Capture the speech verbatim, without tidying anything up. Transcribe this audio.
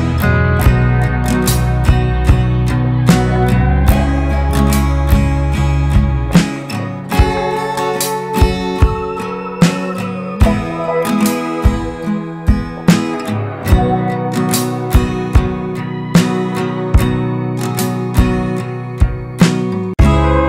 (no speech)